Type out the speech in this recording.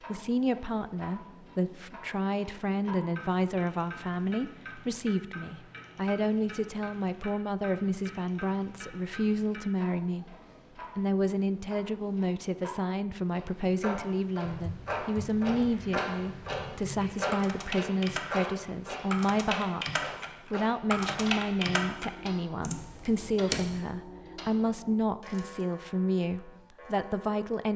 The senior partner, the tried friend and advisor of our family, received me. I had only to tell my poor mother of Mrs. Van Brandt's refusal to marry me, and there was an intelligible motive assigned for my proposing to leave London. He was immediately to satisfy the prisoner's creditors on my behalf, without mentioning my name to anyone. Conceal from her, I must not conceal from you, that the vital